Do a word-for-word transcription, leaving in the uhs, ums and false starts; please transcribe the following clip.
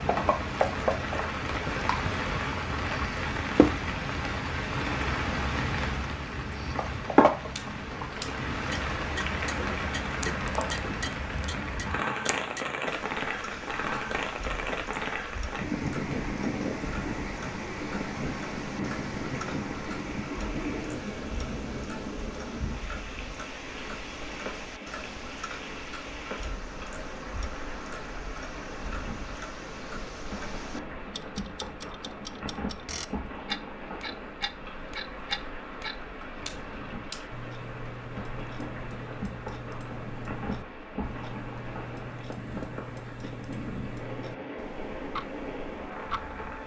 (no speech)